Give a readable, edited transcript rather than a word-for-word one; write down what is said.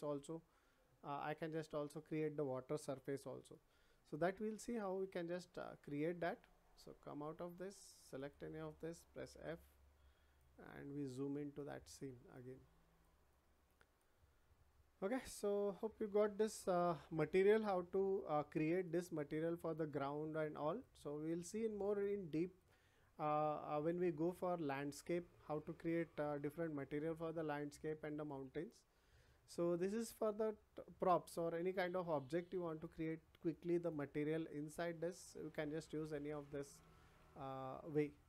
also I can just also create the water surface also. So that we'll see how we can just create that. So come out of this, select any of this, press F, and we zoom into that scene again. Okay, so hope you got this material, how to create this material for the ground and all. So we'll see in more in deep when we go for landscape, how to create different material for the landscape and the mountains. So this is for the props or any kind of object you want to create quickly the material inside this. You can just use any of this way.